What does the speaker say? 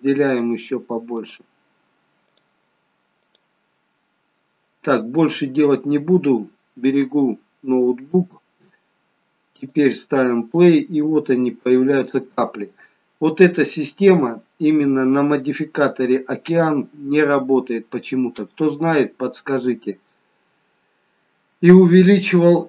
Выделяем еще побольше. Так, больше делать не буду. Берегу ноутбук. Теперь ставим play, и вот они, появляются капли. Вот эта система именно на модификаторе Океан не работает почему-то. Кто знает, подскажите. И увеличивал